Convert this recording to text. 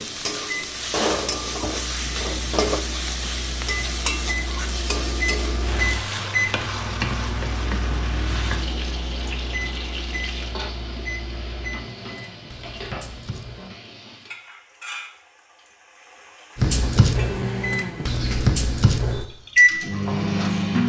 (no speech)